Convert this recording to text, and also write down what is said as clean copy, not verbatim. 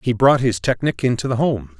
He brought his Technic into the home.